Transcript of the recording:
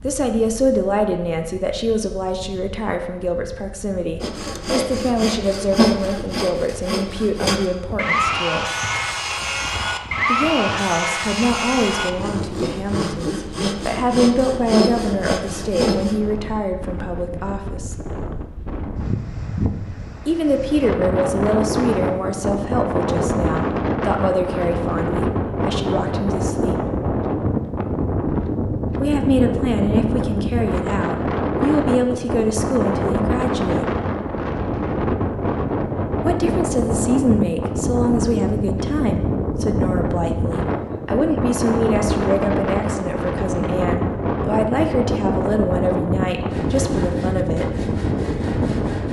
This idea so delighted Nancy that she was obliged to retire from Gilbert's proximity, lest the family should observe the mirth of Gilbert's and impute undue importance to it. The Yellow House had not always belonged to the Hamiltons, but had been built by a governor of the state when he retired from public office. Even the Peterbird was a little sweeter and more self-helpful just now, thought Mother Carey fondly, as she rocked him to sleep. We have made a plan, and if we can carry it out, you will be able to go to school until you graduate. What difference does the season make, so long as we have a good time? Said Nora blithely. I wouldn't be so mean as to rig up an accident for Cousin Anne, though I'd like her to have a little one every night, just for the fun of it.